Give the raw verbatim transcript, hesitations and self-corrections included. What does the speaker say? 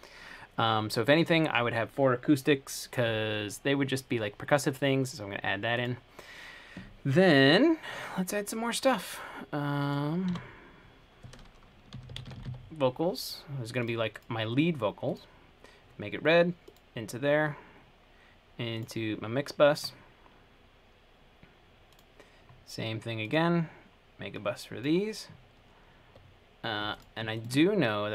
Um, so if anything, I would have four acoustics because they would just be like percussive things. So I'm going to add that in. Then let's add some more stuff. Um, vocals is going to be like my lead vocals. Make it red, into there, into my mix bus. Same thing again. Make a bus for these. Uh, and I do know that